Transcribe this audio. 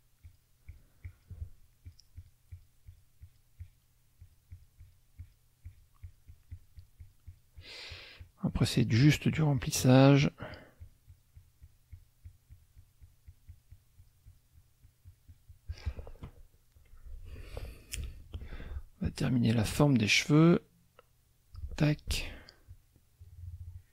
Après, c'est juste du remplissage. On va terminer la forme des cheveux. Tac.